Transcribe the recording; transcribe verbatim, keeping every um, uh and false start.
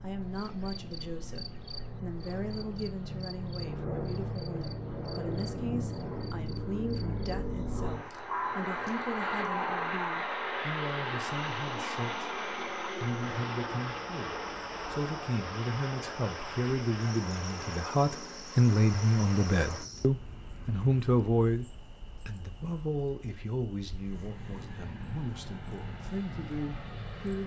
I am not much of a Joseph, and am very little given to running away from a beautiful woman, but in this case I am fleeing from death itself, and to think what a heaven it would be." Meanwhile the sun had set and had become cool, so the king, with the hermit's help, carried the wounded man into the hut and laid him on the bed, and whom to avoid, and above all if he always knew what was the most important thing to do, he